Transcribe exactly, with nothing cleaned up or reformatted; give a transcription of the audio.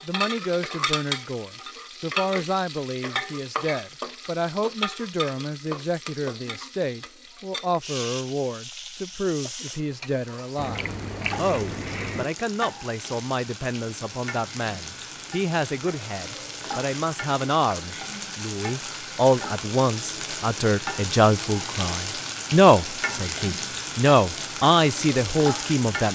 The money goes to Bernard Gore. So far as I believe, he is dead, but I hope Mister Durham, as the executor of the estate, will offer a reward to prove if he is dead or alive." "Oh, but I cannot place all my dependence upon that man. He has a good head, but I must have an arm." Louis, all at once, uttered a joyful cry. "No," said he, "no, I see the whole scheme of that